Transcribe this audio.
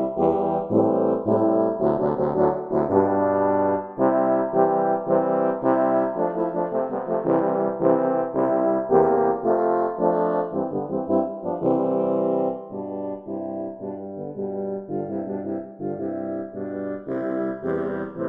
(no speech)